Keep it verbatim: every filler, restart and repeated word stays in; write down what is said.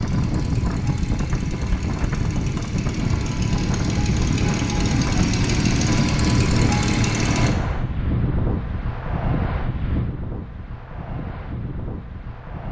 (no speech)